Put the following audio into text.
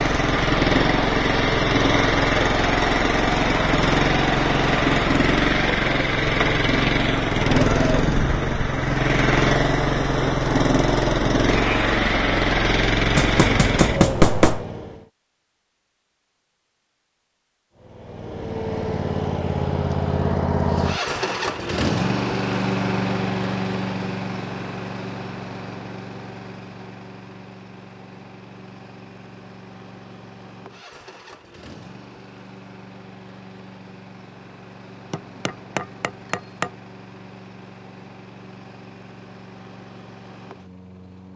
(no speech)